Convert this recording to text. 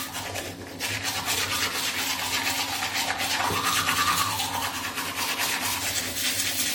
(no speech)